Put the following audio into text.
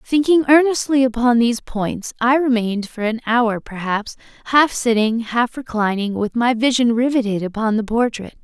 Thinking earnestly upon these points, I remained for an hour perhaps, half sitting, half reclining, with my vision riveted upon the portrait.